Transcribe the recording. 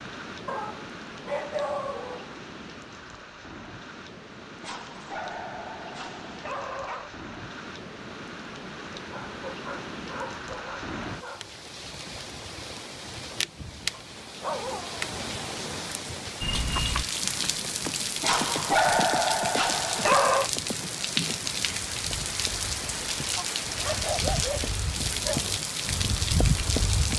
(no speech)